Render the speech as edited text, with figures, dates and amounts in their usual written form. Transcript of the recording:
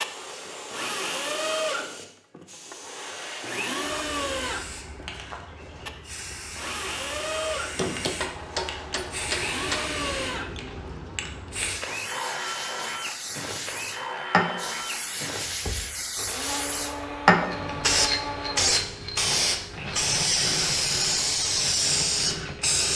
(no speech)